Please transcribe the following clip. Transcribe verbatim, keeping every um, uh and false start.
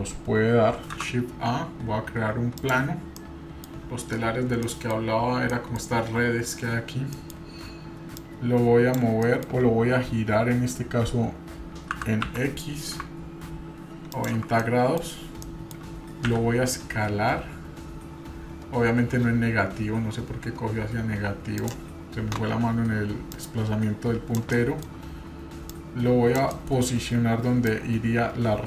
Nos puede dar Shift A, voy a crear un plano. Los telares de los que hablaba era como estas redes que hay aquí. Lo voy a mover o lo voy a girar, en este caso en X, noventa grados. Lo voy a escalar, obviamente no en negativo, no sé por qué cogió hacia negativo, se me fue la mano en el desplazamiento del puntero. Lo voy a posicionar donde iría la